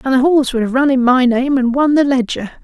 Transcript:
and the horse would have run in my name and won the ledger.